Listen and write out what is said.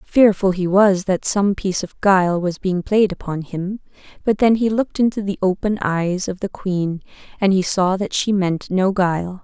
Fearful he was that some piece of guile was being played upon him, but then he looked into the open eyes of the queen, and he saw that she meant no guile.